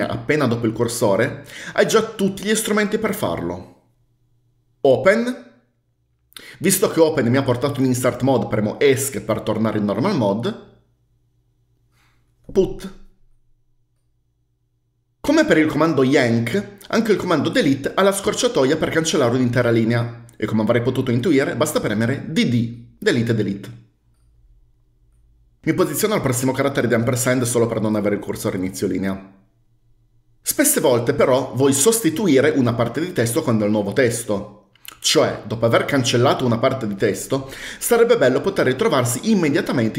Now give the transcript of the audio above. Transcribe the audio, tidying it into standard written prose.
appena dopo il cursore, hai già tutti gli strumenti per farlo. Open. Visto che Open mi ha portato in Insert Mode, premo ESC per tornare in Normal Mode. Put. Come per il comando Yank, anche il comando Delete ha la scorciatoia per cancellare un'intera linea. E come avrei potuto intuire, basta premere DD, Delete. Mi posiziono al prossimo carattere di ampersand solo per non avere il cursore inizio linea. Spesse volte però vuoi sostituire una parte di testo con del nuovo testo. Cioè, dopo aver cancellato una parte di testo, sarebbe bello poter ritrovarsi immediatamente